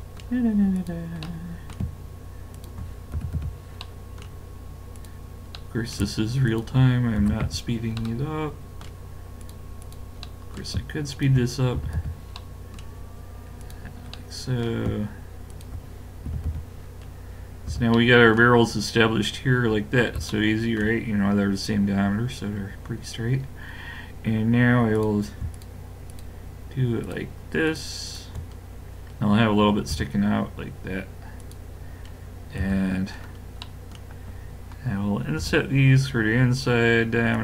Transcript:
Of course, this is real time. I'm not speeding it up. Of course, I could speed this up. Like so. So now we got our barrels established here like that. So easy, right? You know, they're the same diameter, so they're pretty straight. And now I will do it like this. I'll have a little bit sticking out like that. And I will inset these for the inside diameter.